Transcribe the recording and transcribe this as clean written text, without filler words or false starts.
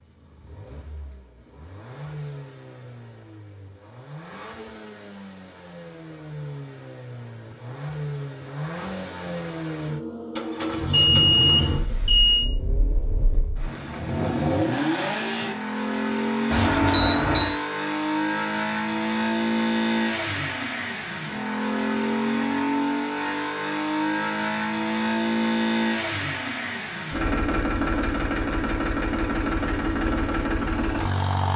(no speech)